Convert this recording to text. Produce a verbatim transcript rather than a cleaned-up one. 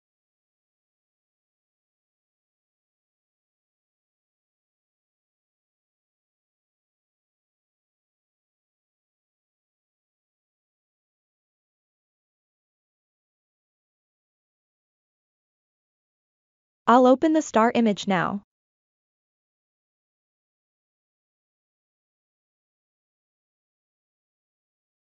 I'll open the star image now.